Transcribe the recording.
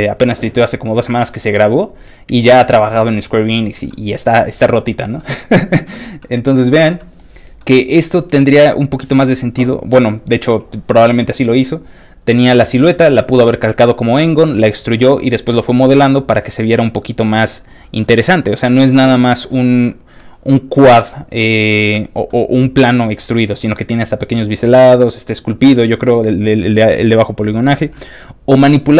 Apenas tuiteó hace como 2 semanas que se graduó y ya ha trabajado en Square Enix y está rotita, ¿no? Entonces vean que esto tendría un poquito más de sentido. Bueno, de hecho probablemente así lo hizo. Tenía la silueta, la pudo haber calcado como Engon, la extruyó y después lo fue modelando para que se viera un poquito más interesante. O sea, no es nada más un quad o un plano extruido, sino que tiene hasta pequeños biselados, esculpido, yo creo, el de bajo poligonaje, o manipulado